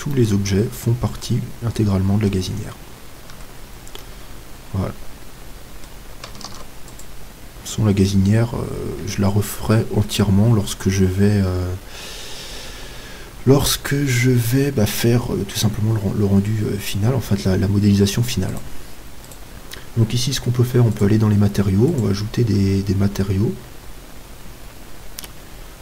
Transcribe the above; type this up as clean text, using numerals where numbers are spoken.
tous les objets font partie intégralement de la gazinière. Voilà. La gazinière, je la referai entièrement lorsque je vais faire tout simplement le rendu final, en fait la modélisation finale. Donc ici, ce qu'on peut faire, on peut aller dans les matériaux, on va ajouter des matériaux.